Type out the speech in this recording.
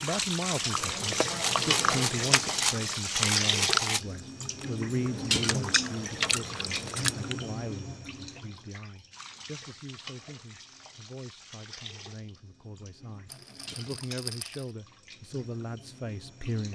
About a mile from Cotton, Dick came to one such place in the plain line of causeway, where the reeds and willows grew dispersively, like little islands that confused the eye. Just as he was so thinking, a voice cried upon his name from the causeway side, and looking over his shoulder, he saw the lad's face peering